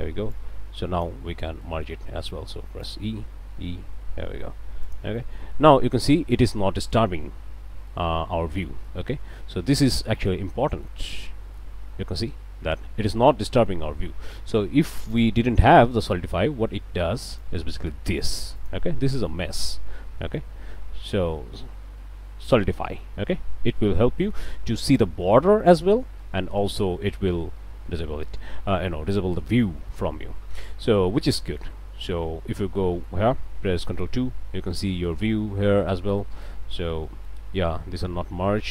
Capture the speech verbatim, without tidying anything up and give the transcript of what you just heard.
There we go. So now we can merge it as well. So press E, E, there we go. Okay, now you can see it is not disturbing uh, our view. Okay, so this is actually important. You can see that it is not disturbing our view. So if we didn't have the Solidify, what it does is basically this. Okay, this is a mess. Okay, so Solidify, okay, it will help you to see the border as well, and also it will disable it, uh, you know, disable the view from you, so which is good. So if you go here, press control two, you can see your view here as well. So yeah, these are not merged.